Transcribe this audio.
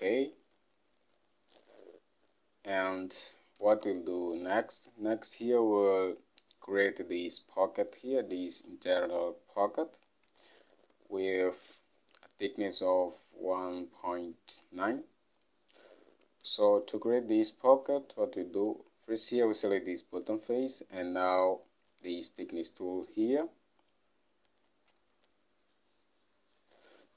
pay. And what we'll do next here, we'll create this pocket here, this internal pocket with a thickness of 1.9. So to create this pocket, what we do, first here we select this bottom face, and now this thickness tool here,